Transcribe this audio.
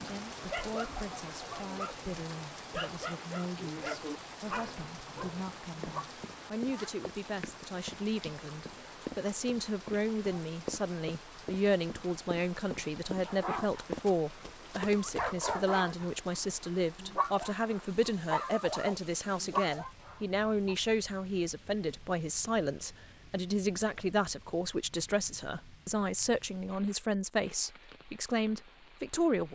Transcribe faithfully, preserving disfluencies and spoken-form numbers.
Then the poor princess cried bitterly, but it was of no use. Her husband did not come back. I knew that it would be best that I should leave England, but there seemed to have grown within me, suddenly, a yearning towards my own country that I had never felt before, a homesickness for the land in which my sister lived. After having forbidden her ever to enter this house again, he now only shows how he is offended by his silence, and it is exactly that, of course, which distresses her." His eyes searchingly on his friend's face, he exclaimed, "Victoria,